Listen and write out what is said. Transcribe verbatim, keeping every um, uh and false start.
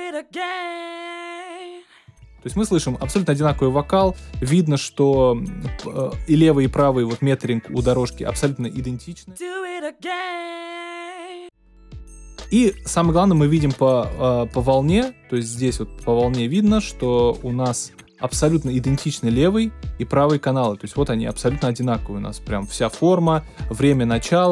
То есть мы слышим абсолютно одинаковый вокал, видно, что э, и левый, и правый вот метринг у дорожки абсолютно идентичны. И самое главное, мы видим по, э, по волне, то есть здесь вот по волне видно, что у нас абсолютно идентичны левый и правый каналы. То есть вот они абсолютно одинаковые у нас, прям вся форма, время начала.